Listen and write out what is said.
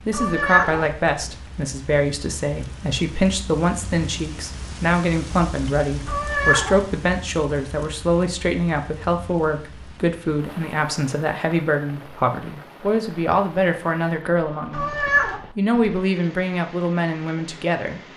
"This is the crop I like best," Mrs. Bear used to say, as she pinched the once thin cheeks, now getting plump and ruddy, or stroked the bent shoulders that were slowly straightening up with healthful work, good food, and the absence of that heavy burden, poverty. "Boys would be all the better for another girl among them. You know we believe in bringing up little men and women together.